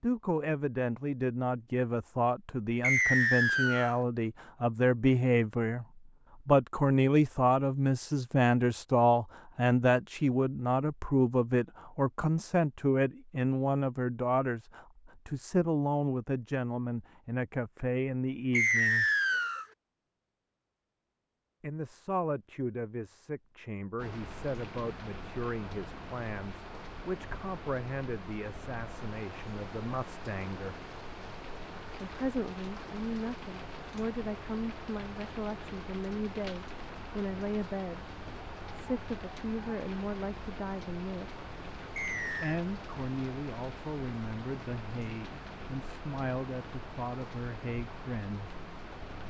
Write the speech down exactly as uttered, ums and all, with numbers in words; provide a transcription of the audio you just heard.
Duco evidently did not give a thought to the unconventionality of their behavior, but Cornélie thought of Missus van der Staal, and that she would not approve of it or consent to it in one of her daughters to sit alone with a gentleman in a café in the evening. In the solitude of his sick chamber he set about maturing his plans, which comprehended the assassination of the mustanger. And presently I knew nothing, nor did I come to my recollection for many days, when I lay abed, sick with a fever and more like to die than live. And Cornélie also remembered The Hague, and smiled at the thought of her Hague friends.